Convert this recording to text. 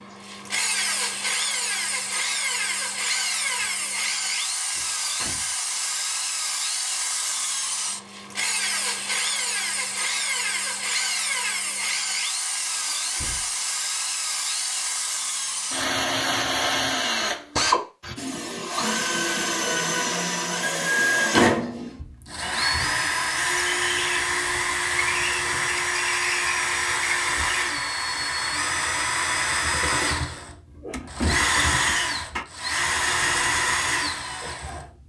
(no speech)